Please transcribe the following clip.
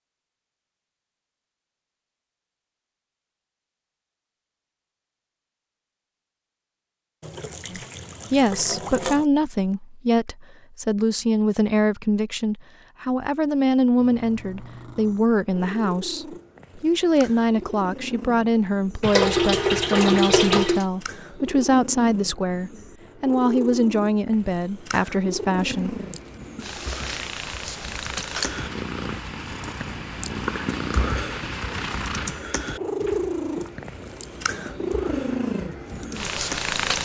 Yes, but found nothing. Yet, said Lucien with an air of conviction, however the man and woman entered, they were in the house. Usually at 9 o'clock, she brought in her employer's breakfast from the Nelson Hotel, which was outside the square, and while he was enjoying it in bed, after his fashion.